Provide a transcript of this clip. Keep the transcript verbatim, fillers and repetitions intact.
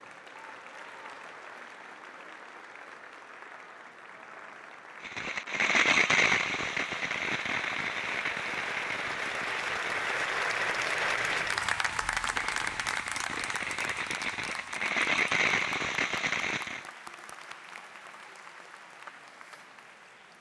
(no speech)